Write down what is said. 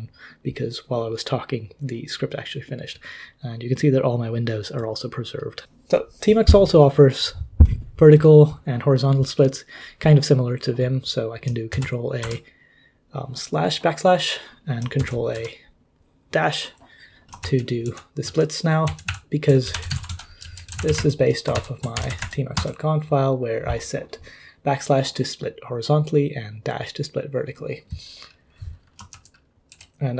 because while I was talking, the script actually finished. And you can see that all my windows are also preserved. So Tmux also offers vertical and horizontal splits, kind of similar to Vim. So I can do Control-A // and Control-A dash to do the splits now, because this is based off of my tmux.conf file where I set / to split horizontally and dash to split vertically. And